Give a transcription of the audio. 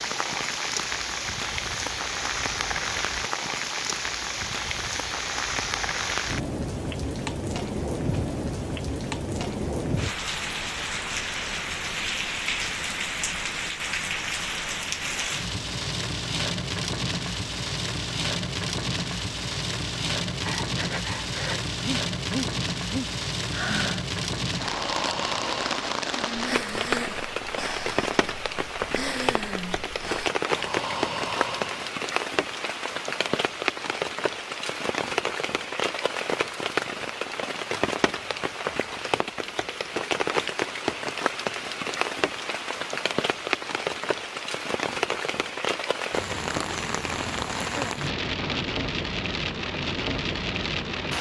(no speech)